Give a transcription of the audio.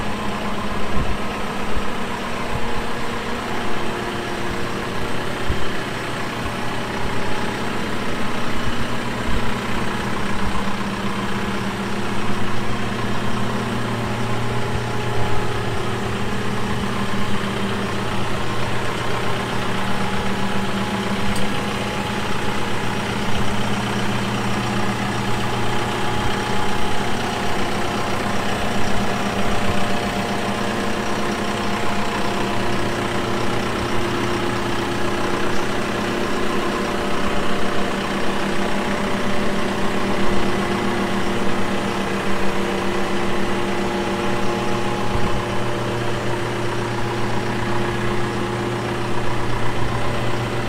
(no speech)